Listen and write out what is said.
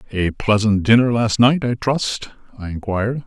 "A pleasant dinner last night, I trust?" I inquired.